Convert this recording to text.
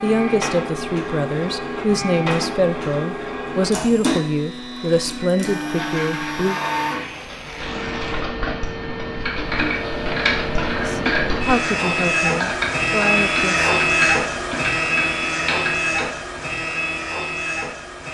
The youngest of the three brothers, whose name was Ferko, was a beautiful youth with a splendid figure, blue. How could you help me? For I have been sick.